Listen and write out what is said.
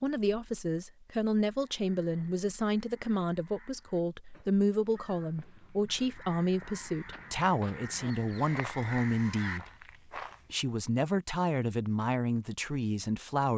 One of the officers, Colonel Neville Chamberlain, was assigned to the command of what was called the Movable Column, or Chief Army of Pursuit. Tower, it seemed a wonderful home indeed. She was never tired of admiring the trees and flowers